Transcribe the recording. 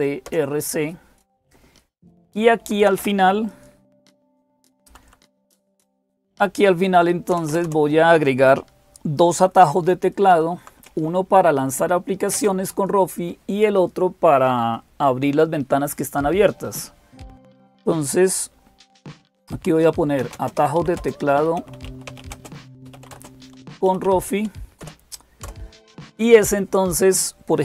trc. Y aquí al final entonces voy a agregar 2 atajos de teclado, uno para lanzar aplicaciones con Rofi y el otro para abrir las ventanas que están abiertas. Entonces aquí voy a poner atajos de teclado con Rofi y ese entonces, por